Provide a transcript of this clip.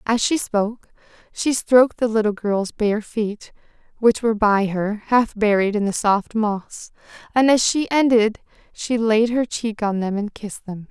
As she spoke, she stroked the little girl's bare feet, which were by her, half buried in the soft moss, and as she ended, she laid her cheek on them and kissed them.